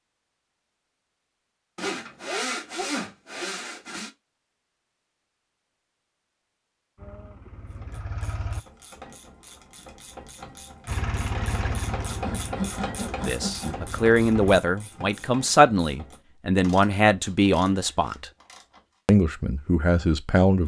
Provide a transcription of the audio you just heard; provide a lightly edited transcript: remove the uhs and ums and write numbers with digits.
This, a clearing in the weather, might come suddenly, and then one had to be on the spot. Englishman who has his pound of